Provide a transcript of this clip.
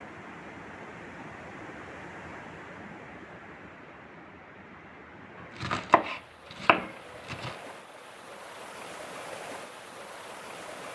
(no speech)